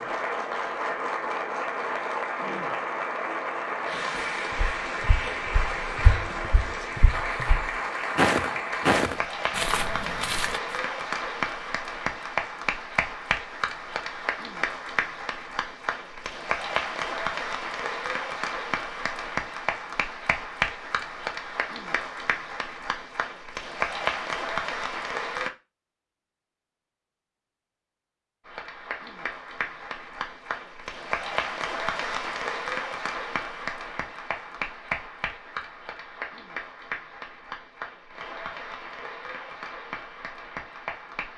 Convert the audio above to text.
(no speech)